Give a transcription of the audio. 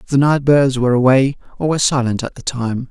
The night birds were away or were silent at the time.